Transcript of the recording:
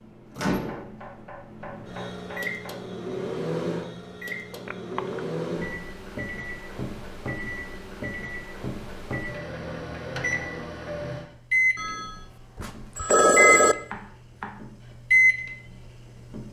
(no speech)